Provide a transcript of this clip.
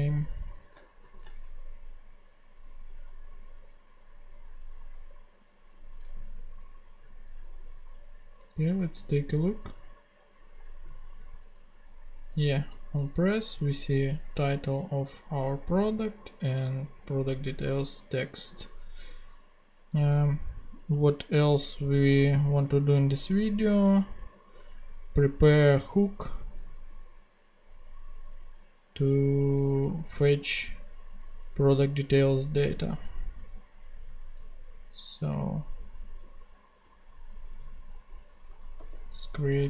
Yeah, let's take a look. Yeah, on press we see title of our product and product details text. What else we want to do in this video? Prepare a hook to fetch product details data. So let's create